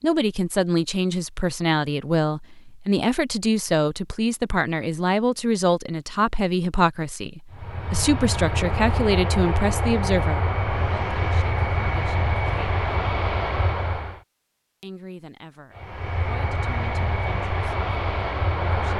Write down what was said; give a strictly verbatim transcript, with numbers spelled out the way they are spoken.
Nobody can suddenly change his personality at will, and the effort to do so to please the partner is liable to result in a top-heavy hypocrisy, a superstructure calculated to impress the observer. Angry than ever, quite determined to revenge herself.